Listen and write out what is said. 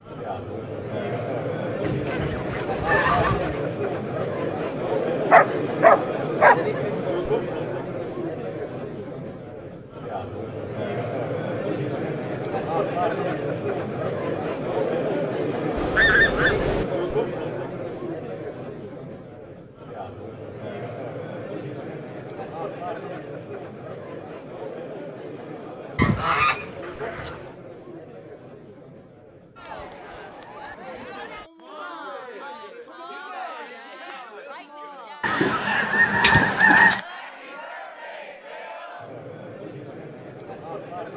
(no speech)